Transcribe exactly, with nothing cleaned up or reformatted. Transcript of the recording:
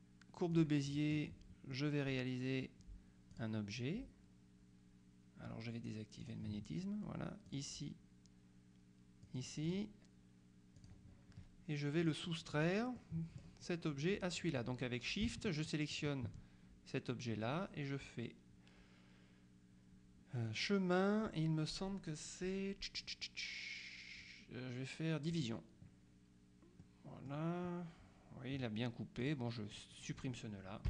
Courbe de Bézier, je vais réaliser un objet. Alors je vais désactiver le magnétisme, voilà, ici, ici, et je vais le soustraire, cet objet, à celui-là. Donc avec Shift, je sélectionne cet objet-là et je fais euh, chemin, et il me semble que c'est... Je vais faire division. Voilà, oui, il a bien coupé, bon, je supprime ce nœud-là.